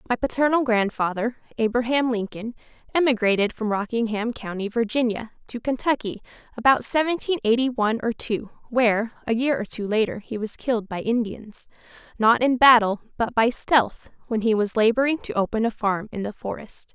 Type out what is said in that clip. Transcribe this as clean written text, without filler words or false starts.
My paternal grandfather, Abraham Lincoln, emigrated from Rockingham County, Virginia, to Kentucky about 1781 or 2, where, a year or 2 later, he was killed by Indians, not in battle, but by stealth, when he was laboring to open a farm in the forest.